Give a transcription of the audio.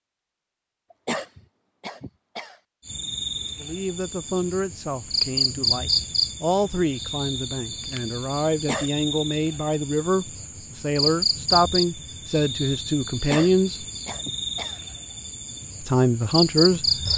I believe that the thunder itself came to light. All three climbed the bank and arrived at the angle made by the river. The sailor, stopping, said to his two companions, "Time the hunters